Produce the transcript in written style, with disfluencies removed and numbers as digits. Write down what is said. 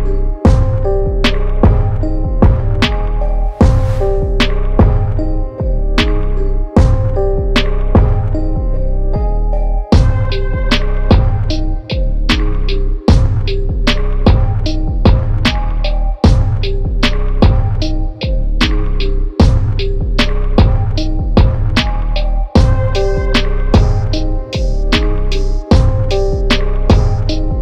(no speech)